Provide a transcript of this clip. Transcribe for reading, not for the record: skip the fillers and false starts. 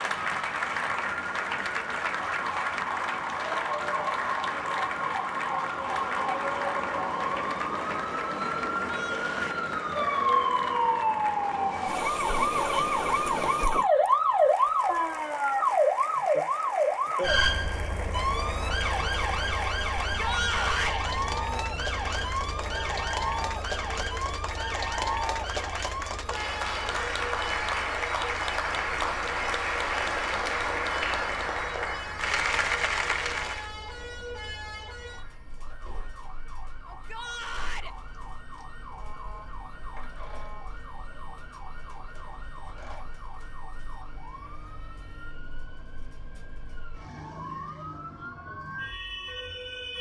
(no speech)